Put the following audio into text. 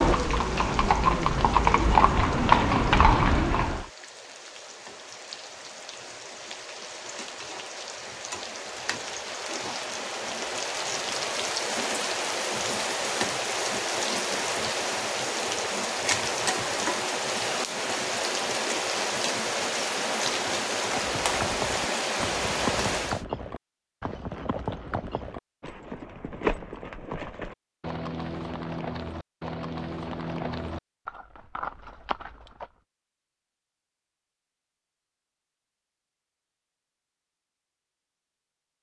(no speech)